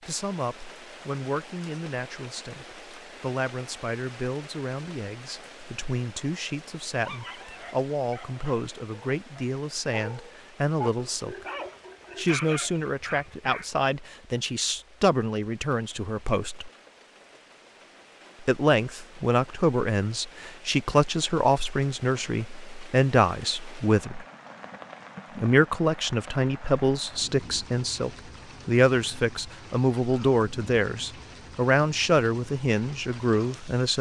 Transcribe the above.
To sum up, when working in the natural state, the labyrinth spider builds around the eggs, between 2 sheets of satin, a wall composed of a great deal of sand and a little silk. She is no sooner attracted outside than she stubbornly returns to her post. At length, when October ends, she clutches her offspring's nursery and dies withered. A mere collection of tiny pebbles, sticks, and silk. The others fix a movable door to theirs, a round shutter with a hinge, a groove, and a